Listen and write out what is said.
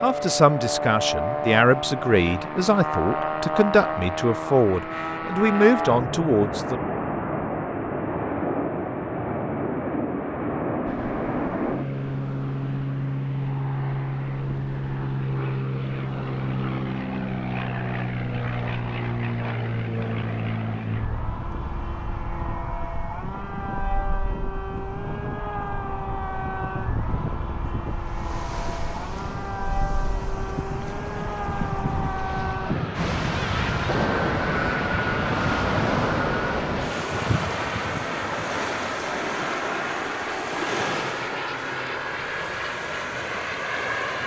After some discussion, the Arabs agreed, as I thought, to conduct me to a ford, and we moved on towards the...